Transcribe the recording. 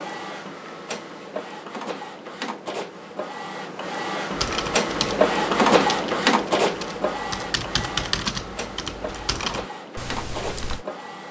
(no speech)